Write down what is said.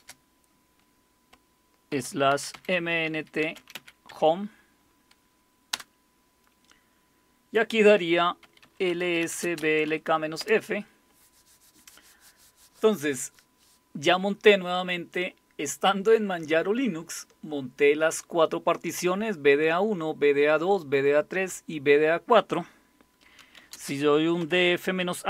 /mnt home y aquí daría lsblk-f. Entonces ya monté nuevamente, estando en Manjaro Linux, monté las 4 particiones BDA1, BDA2, BDA3 y BDA4. Si doy un df-a